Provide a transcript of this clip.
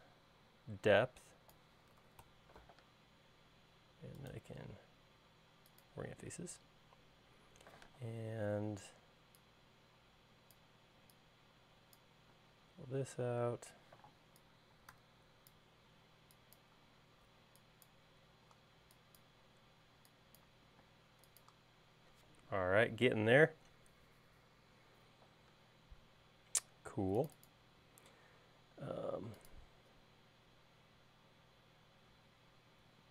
depth, and I can orient faces, and pull this out. All right, getting there. Cool.